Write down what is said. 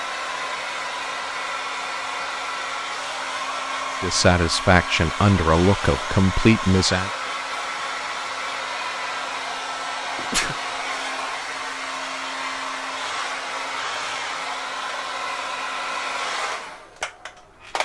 Dissatisfaction under a look of complete misadventure.